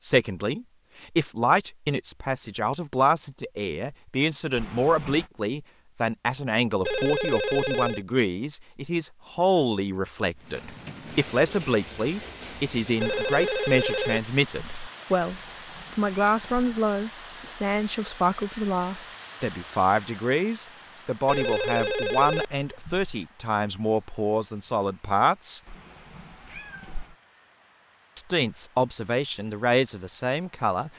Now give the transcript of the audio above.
Secondly, if light in its passage out of glass into air be incident more obliquely than at an angle of 40 or 41 degrees, it is wholly reflected. If less obliquely, it is in great measure transmitted. Well, if my glass runs low, the sand shall sparkle to the last. There be 5 degrees, the body will have 130 times more pores than solid parts. 15th observation, the rays of the same colour